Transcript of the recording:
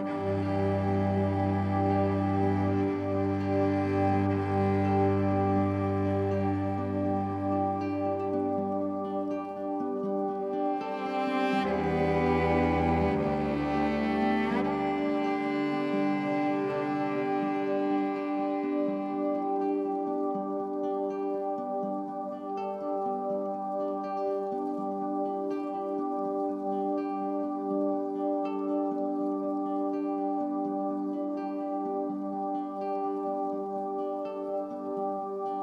(no speech)